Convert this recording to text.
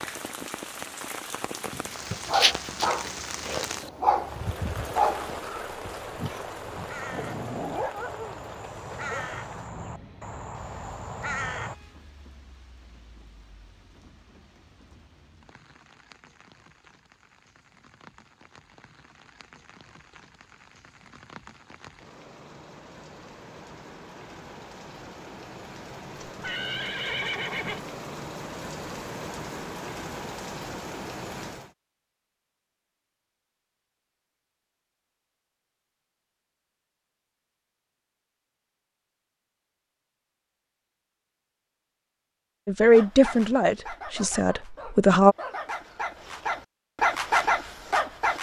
A very different light, she said, with a half.